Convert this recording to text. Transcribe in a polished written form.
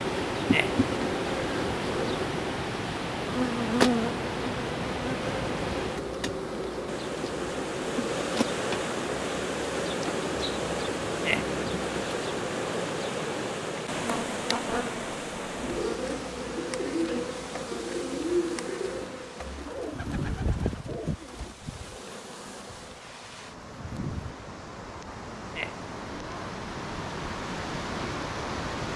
(no speech)